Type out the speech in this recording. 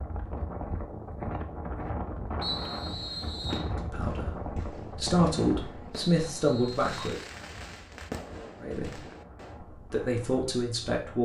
Powder. Startled, Smith stumbled backward. Maybe. That they thought to inspect